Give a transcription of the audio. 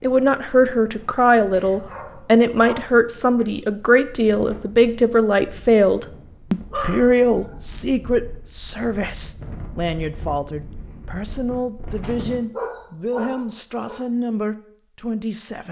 It would not hurt her to cry a little, and it might hurt somebody a great deal if the Big Dipper light failed. Imperial Secret Service, Lanyard faltered. Personal Division, Wilhelmstrasse number 27.